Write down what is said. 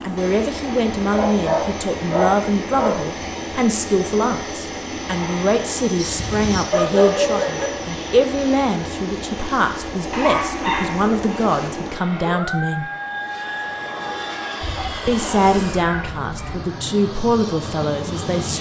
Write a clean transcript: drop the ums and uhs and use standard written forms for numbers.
and wherever he went among men, he taught them love and brotherhood and skillful arts. And great cities sprang up where he had trodden, and every land through which he passed was blessed because one of the gods had come down to men. Very sad and downcast were the two poor little fellows as they